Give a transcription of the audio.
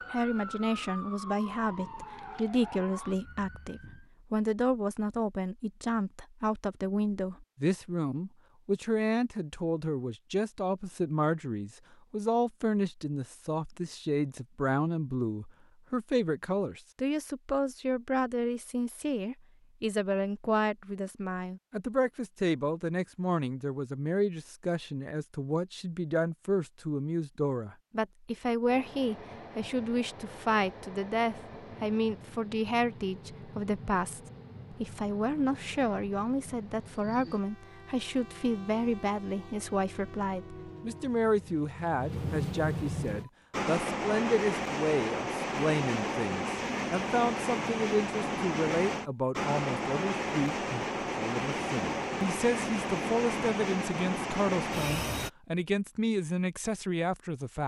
Her imagination was by habit ridiculously active. When the door was not open, it jumped out of the window. This room, which her aunt had told her was just opposite Marjorie's, was all furnished in the softest shades of brown and blue, her favorite colors. "Do you suppose your brother is sincere?" Isabel inquired with a smile. At the breakfast table the next morning there was a merry discussion as to what should be done first to amuse Dora. "But if I were he, I should wish to fight to the death. I mean, for the heritage of the past. If I were not sure you only said that for argument, I should feel very badly," his wife replied. Mr. Merrithew had, as Jackie said, the splendidest way of explaining things, and found something of interest to relate about almost every street in the city. "He says he's the fullest evidence against Cardlestone, and against me as an accessory after the fact.